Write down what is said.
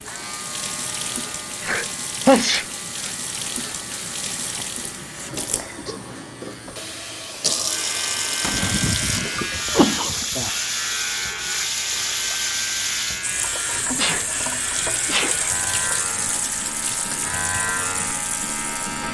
(no speech)